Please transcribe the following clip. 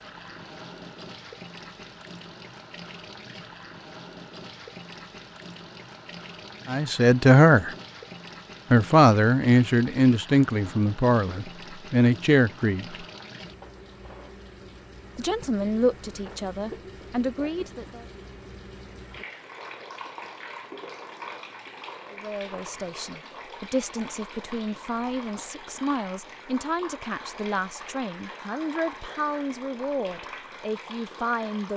I said to her. Her father answered indistinctly from the parlor, and a chair creaked. The gentlemen looked at each other and agreed that the railway station, a distance of between 5 and 6 miles, in time to catch the last train. £100 reward if you find the